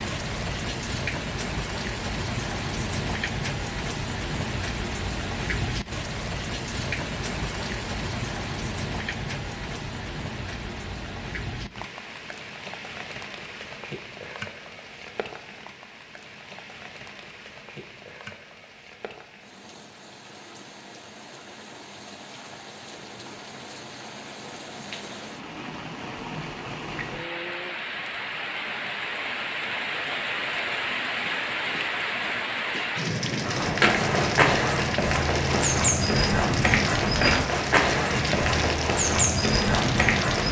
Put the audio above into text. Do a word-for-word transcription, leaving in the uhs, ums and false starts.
(no speech)